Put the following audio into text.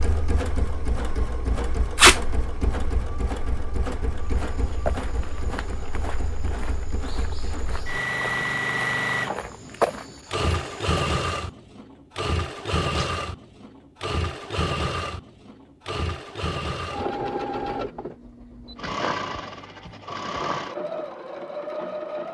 (no speech)